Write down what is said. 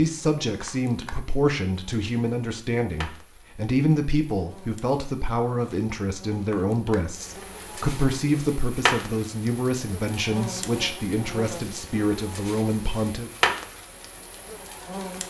These subjects seemed proportioned to human understanding, and even the people who felt the power of interest in their own breasts could perceive the purpose of those numerous inventions which the interested spirit of the Roman pontiff